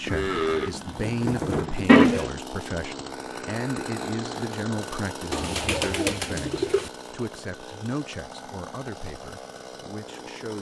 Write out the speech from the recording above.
check is the bane of the painkiller's profession, and it is the general practice of conservative banks to accept no checks or other paper which shows